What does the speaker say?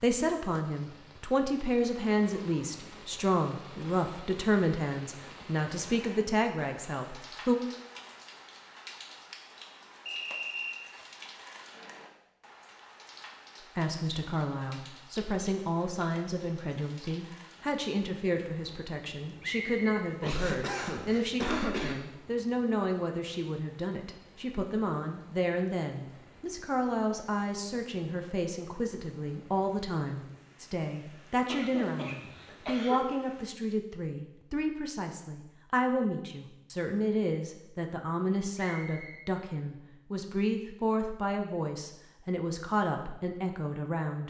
They set upon him 20 pairs of hands at least, strong, rough, determined hands, not to speak of the Tagrag's help, who... asked Mr. Carlyle, suppressing all signs of incredulity. Had she interfered for his protection, she could not have been heard, and if she could have been, there's no knowing whether she would have done it. She put them on, there and then, Miss Carlyle's eyes searching her face inquisitively all the time. Stay, that's your dinner hour. Be walking up the street at 3 precisely. I will meet you. Certain it is that the ominous sound of "duck him" was breathed forth by a voice, and it was caught up and echoed around.